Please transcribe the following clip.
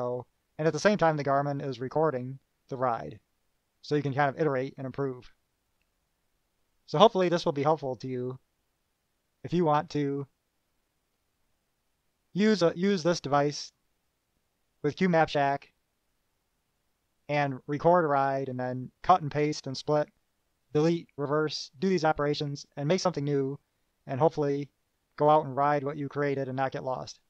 And at the same time, the Garmin is recording the ride. So you can kind of iterate and improve. So hopefully this will be helpful to you if you want to use this device with QMapShack and record a ride and then cut and paste and split, delete, reverse, do these operations and make something new and hopefully go out and ride what you created and not get lost.